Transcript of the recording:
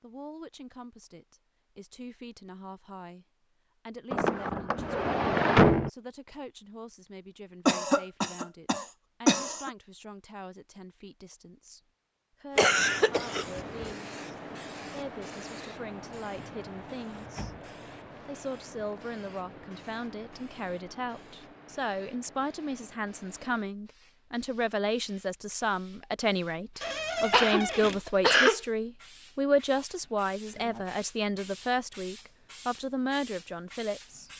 The wall which encompassed it is 2.5 feet high, and at least 11 inches wide, so that a coach and horses may be driven very safely round it, and it is flanked with strong towers at 10 feet distance. Their business was to bring to light hidden things. They sought silver in the rock and found it and carried it out. So, in spite of Mrs. Hanson's coming, and her revelations as to some, at any rate, of James Gilverthwaite's history, we were just as wise as ever at the end of the first week after the murder of John Phillips.